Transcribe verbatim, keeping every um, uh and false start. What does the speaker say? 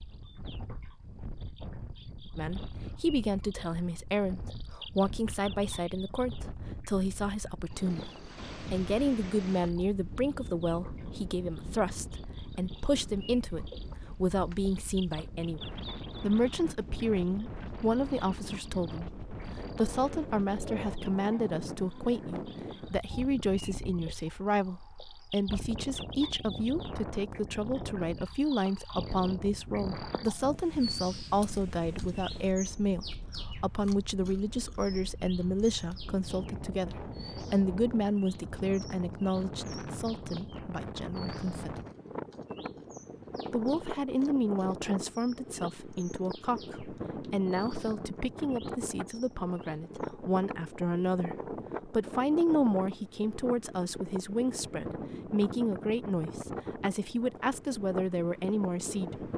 Man, he began to tell him his errand, walking side by side in the court, till he saw his opportunity, and getting the good man near the brink of the well, he gave him a thrust, and pushed him into it, without being seen by anyone. The merchants appearing, one of the officers told him, "The Sultan our master hath commanded us to acquaint you that he rejoices in your safe arrival, and beseeches each of you to take the trouble to write a few lines upon this roll." The Sultan himself also died without heirs male, upon which the religious orders and the militia consulted together, and the good man was declared and acknowledged Sultan by general consent. The wolf had in the meanwhile transformed itself into a cock, and now fell to picking up the seeds of the pomegranate one after another. But finding no more, he came towards us with his wings spread, making a great noise, as if he would ask us whether there were any more seed.